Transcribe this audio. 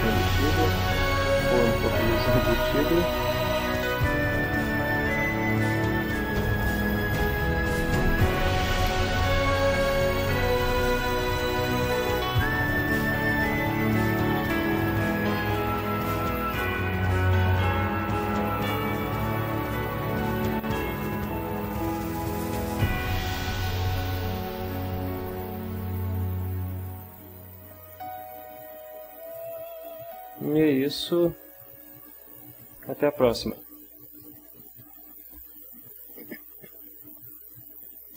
embutido. E é isso. Até a próxima.